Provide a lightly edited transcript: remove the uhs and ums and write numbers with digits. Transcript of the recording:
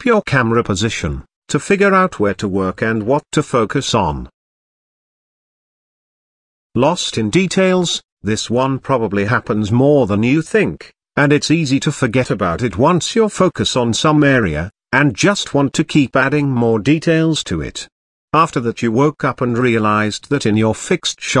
your camera position, to figure out where to work and what to focus on. Lost in details, this one probably happens more than you think, and it's easy to forget about it once you're focused on some area, and just want to keep adding more details to it. After that you woke up and realized that in your fixed shot